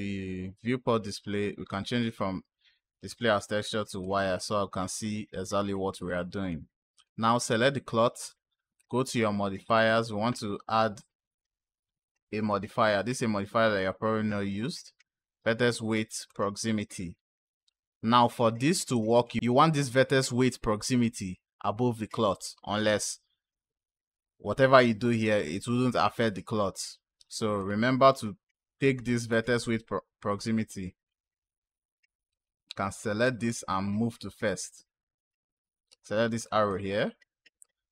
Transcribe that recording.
the viewport display, we can change it from display as texture to wire so I can see exactly what we are doing. Now select the cloth, go to your modifiers. We want to add a modifier. This is a modifier that you're probably not used. Vertex weight proximity. Now for this to work, you want this vertex weight proximity above the cloth, unless whatever you do here, it wouldn't affect the cloth. So remember to take this vertex weight proximity. You can select this and move to first. Select this arrow here.